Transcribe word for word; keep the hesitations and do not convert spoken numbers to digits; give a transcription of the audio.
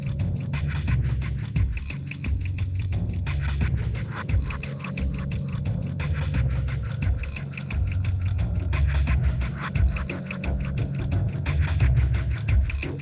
(no speech)